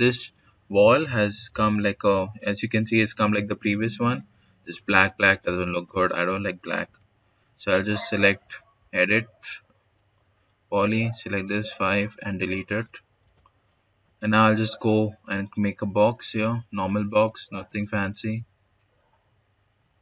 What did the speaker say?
this wall has come like as you can see, it's come like the previous one. This black doesn't look good. I don't like black, so I'll just select edit poly, select this 5 and delete it. And now I'll just go and make a box here, normal box, nothing fancy.